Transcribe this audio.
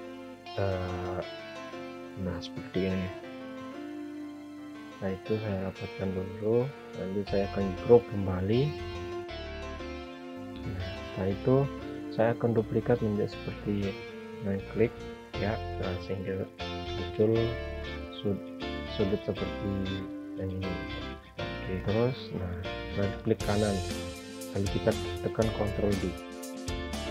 Nah seperti ini. Nah itu saya rapatkan dulu, nanti saya akan crop kembali. Nah setelah itu saya akan duplikat menjadi seperti klik ya, nah, sehingga muncul sudut seperti yang ini. Oke, terus nah klik kanan, lalu kita tekan Ctrl D.